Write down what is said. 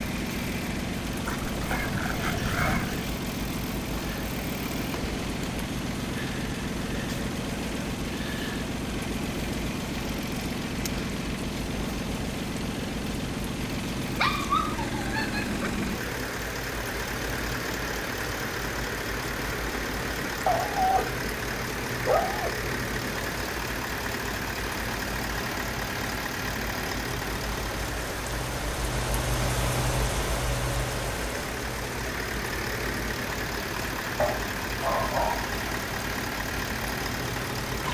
(no speech)